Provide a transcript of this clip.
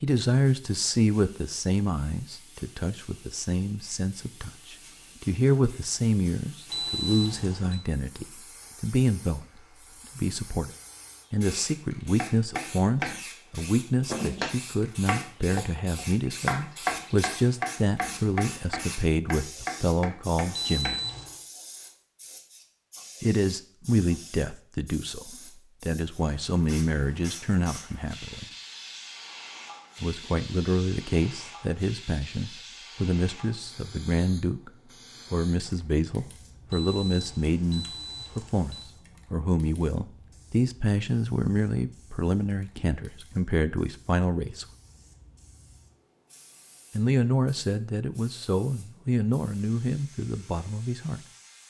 He desires to see with the same eyes, to touch with the same sense of touch, to hear with the same ears, to lose his identity, to be enveloped, to be supported. And the secret weakness of Florence, a weakness that she could not bear to have me discover, was just that early escapade with a fellow called Jimmy. It is really death to do so. That is why so many marriages turn out unhappily. It was quite literally the case that his passion for the mistress of the Grand Duke, or Mrs. Basil, or little Miss Maiden, or Florence, or whom you will, these passions were merely preliminary canters compared to his final race. And Leonora said that it was so, and Leonora knew him to the bottom of his heart.